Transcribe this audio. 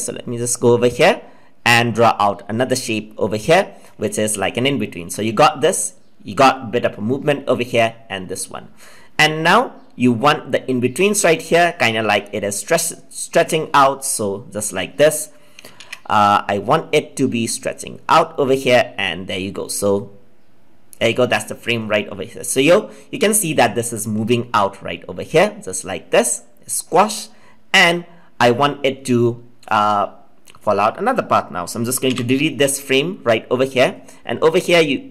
So let me just go over here and draw out another shape over here, which is like an in-between. So you got this, you got a bit of a movement over here and this one. And now you want the in-betweens right here, kind of like it is stretching out. So just like this, I want it to be stretching out over here, and there you go. So there you go, that's the frame right over here. So you can see that this is moving out right over here, just like this, squash, and I want it to fall out another part now. So I'm just going to delete this frame right over here, and over here